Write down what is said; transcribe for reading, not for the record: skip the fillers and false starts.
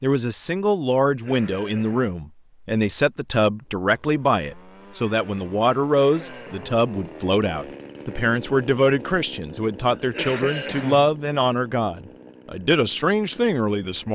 There was a single large window in the room, and they set the tub directly by it, so that when the water rose, the tub would float out. The parents were devoted Christians who had taught their children to love and honor God. "I did a strange thing early this morning,"